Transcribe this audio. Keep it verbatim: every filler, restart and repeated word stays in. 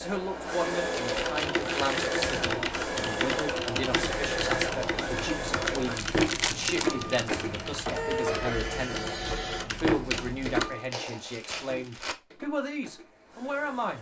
who looked one of the kindest lads possible for the withered and inauspicious aspect of the Dukes of Queenie would shift his depths with the husky figures of her attendants. Filled with renewed apprehension, she exclaimed, "Who are these? and where am I?"